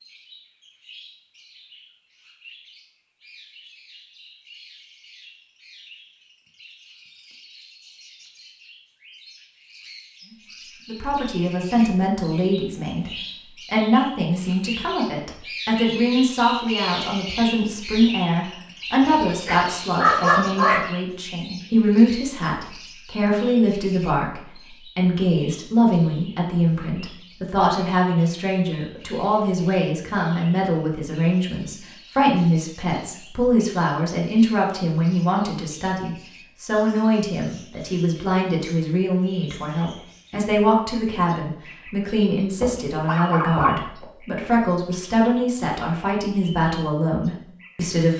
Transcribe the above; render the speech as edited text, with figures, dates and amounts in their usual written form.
The property of a sentimental lady's maid, and nothing seemed to come of it, as it rained softly out on the pleasant spring air another stout slug as made a great chain. He removed his hat, carefully lifted the bark, and gazed lovingly at the imprint. The thought of having a stranger to all his ways come and meddle with his arrangements, frighten his pets, pull his flowers, and interrupt him when he wanted to study, so annoyed him that he was blinded to his real need for help. As they walked to the cabin, McLean insisted on another guard, but Freckles was stubbornly set on fighting his battle alone.